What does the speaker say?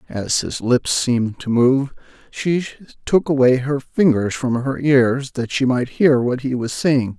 As his lips seemed to move, she took away her fingers from her ears that she might hear what he was saying.